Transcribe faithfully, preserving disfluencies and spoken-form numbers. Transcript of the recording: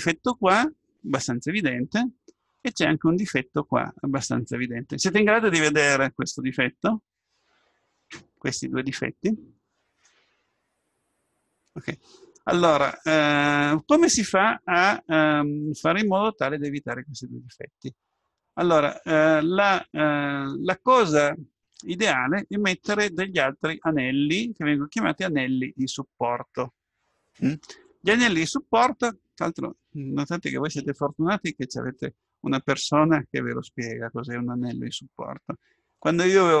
difetto qua, abbastanza evidente, e c'è anche un difetto qua, abbastanza evidente. Siete in grado di vedere questo difetto? Questi due difetti? Ok. Allora, eh, come si fa a um, fare in modo tale da evitare questi due difetti? Allora, eh, la, eh, la cosa ideale è mettere degli altri anelli, che vengono chiamati anelli di supporto. Mm? Gli anelli di supporto, tra l'altro, notate che voi siete fortunati che avete una persona che ve lo spiega cos'è un anello di supporto. Quando io